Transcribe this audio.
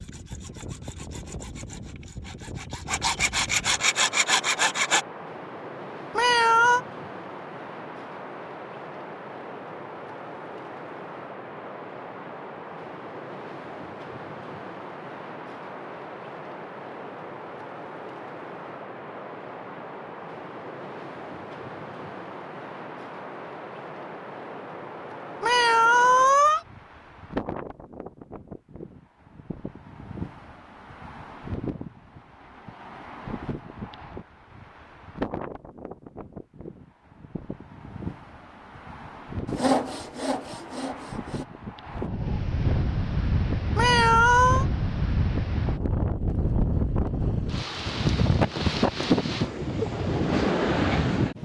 (no speech)